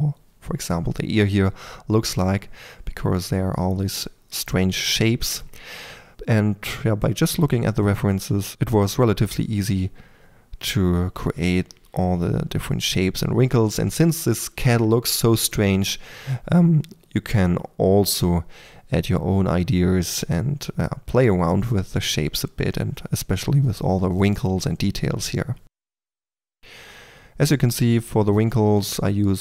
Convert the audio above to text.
for example, the ear here looks like, because there are all these strange shapes. And yeah, by just looking at the references, it was relatively easy to create all the different shapes and wrinkles. And since this cat looks so strange, you can also add your own ideas and play around with the shapes a bit, and especially with all the wrinkles and details here. As you can see, for the wrinkles I use